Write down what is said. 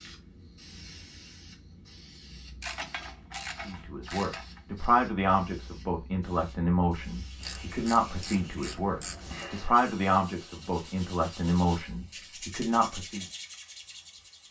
To his work. Deprived of the objects of both intellect and emotion, he could not proceed to his work. Deprived of the objects of both intellect and emotion, he could not proceed.